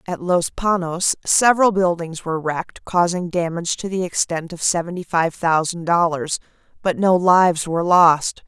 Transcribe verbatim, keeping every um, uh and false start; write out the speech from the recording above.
At Los Panos, several buildings were wrecked, causing damage to the extent of seventy-five thousand dollars, but no lives were lost.